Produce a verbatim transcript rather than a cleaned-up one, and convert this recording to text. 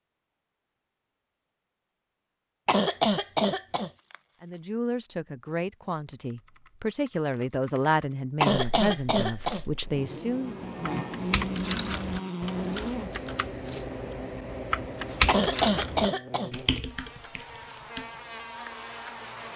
And the jewellers took a great quantity, particularly those Aladdin had made him a present of, which they soon...